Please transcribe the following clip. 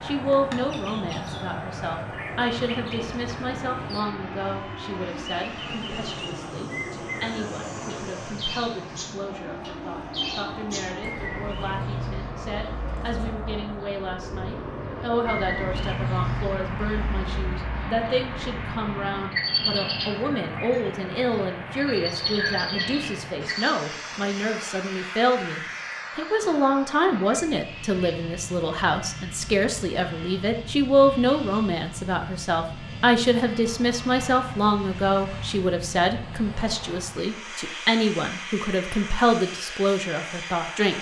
She wove no romance about herself. I should have dismissed myself long ago, she would have said, tempestuously, to anyone who could have compelled the disclosure of her thoughts. Dr. Meredith, of Lord Lackington, said, as we were getting away last night. Oh, how that doorstep of Aunt Flora's burned my shoes. That they should come round, but a woman, old and ill and furious, with that Medusa's face. No, my nerves suddenly failed me. It was a long time, wasn't it, to live in this little house, and scarcely ever leave it. She wove no romance about herself. I should have dismissed myself long ago, she would have said, tempestuously, to anyone who could have compelled the disclosure of her thought. Drink.